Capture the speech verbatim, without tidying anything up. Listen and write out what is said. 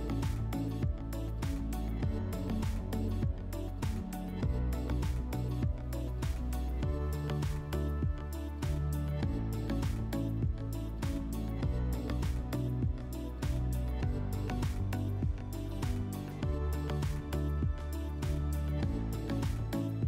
(no speech)